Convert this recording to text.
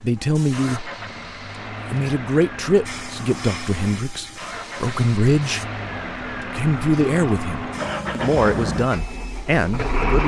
They tell me you made a great trip to get Dr. Hendricks. Broken Bridge. Came through the air with him. More, it was done. And a good